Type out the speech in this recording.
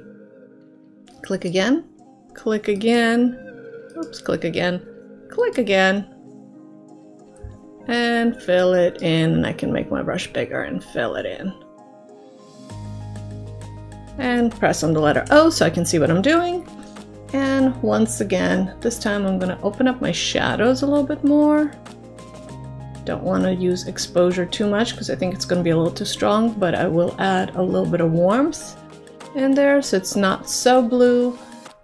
Click again. Click again. Oops, click again. Click again. And fill it in. And I can make my brush bigger and fill it in. And press on the letter O so I can see what I'm doing. And once again, this time I'm going to open up my shadows a little bit more. Don't want to use exposure too much because I think it's going to be a little too strong, but I will add a little bit of warmth in there so it's not so blue.